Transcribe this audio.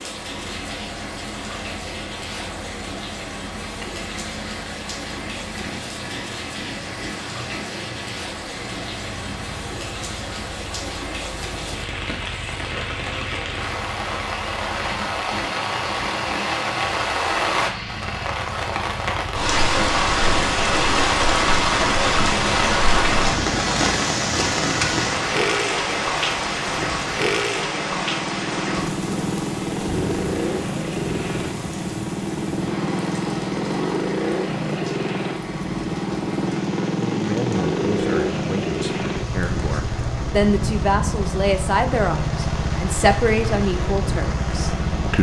Then the two vassals lay aside their arms and separate on equal terms.